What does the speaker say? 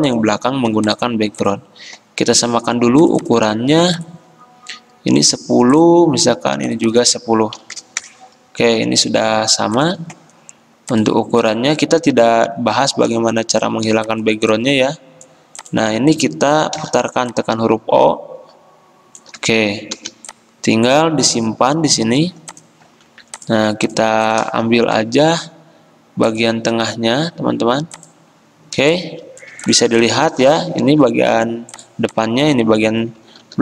yang belakang menggunakan background. Kita samakan dulu ukurannya. Ini 10, misalkan ini juga 10. Oke, ini sudah sama. Untuk ukurannya kita tidak bahas bagaimana cara menghilangkan backgroundnya ya. Nah, ini kita putarkan, tekan huruf O. Oke, tinggal disimpan di sini. Nah, kita ambil aja bagian tengahnya, teman-teman. Oke, bisa dilihat ya, ini bagian depannya, ini bagian